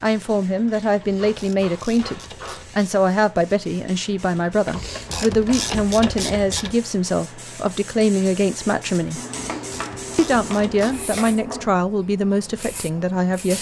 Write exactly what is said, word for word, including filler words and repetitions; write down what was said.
I inform him that I have been lately made acquainted, and so I have by Betty, and she by my brother, with the weak and wanton airs he gives himself of declaiming against matrimony. I doubt, my dear, that my next trial will be the most affecting that I have yet